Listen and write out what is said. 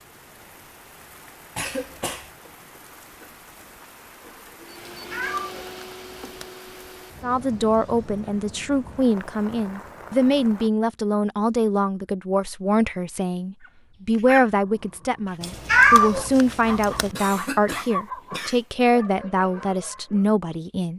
Saw the door open and the true queen come in. The maiden being left alone all day long, the good dwarfs warned her, saying, "Beware of thy wicked stepmother, who will soon find out that thou art here. Take care that thou lettest nobody in."